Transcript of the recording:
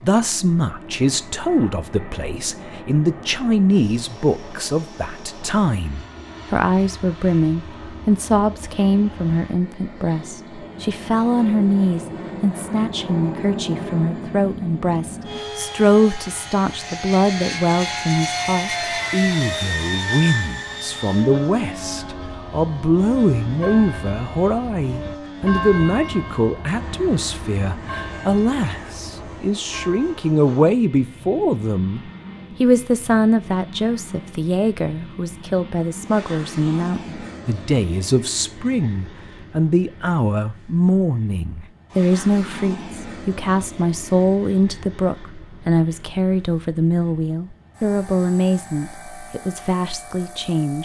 Thus much is told of the place in the Chinese books of that time. Her eyes were brimming, and sobs came from her infant breast. She fell on her knees, and snatching the kerchief from her throat and breast, strove to staunch the blood that welled from his heart. Evil winds from the west are blowing over Horai, and the magical atmosphere, alas, is shrinking away before them. He was the son of that Joseph the Jaeger who was killed by the smugglers in the mountain. The day is of spring, and the hour morning. There is no Fritz. You cast my soul into the brook, and I was carried over the mill wheel. Terrible amazement, it was vastly changed.